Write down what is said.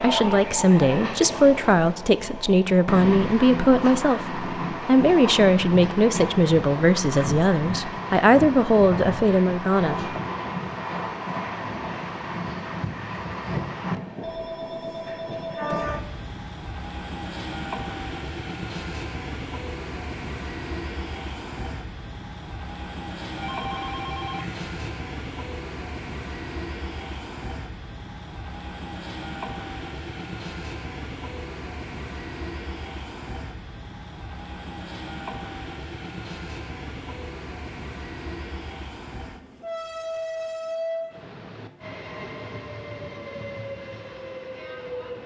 I should like someday, just for a trial, to take such nature upon me and be a poet myself. I am very sure I should make no such miserable verses as the others. I either behold a Fata Morgana,